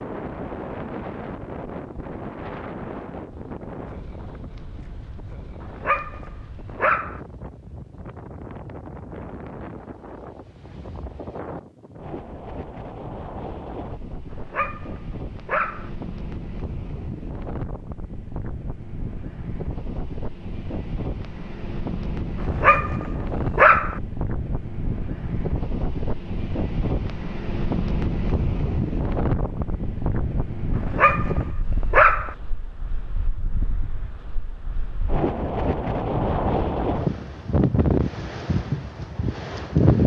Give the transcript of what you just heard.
(no speech)